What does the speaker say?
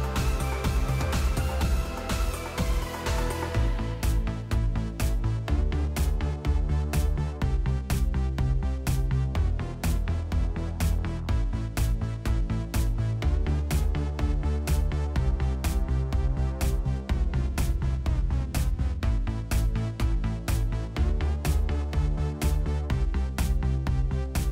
(no speech)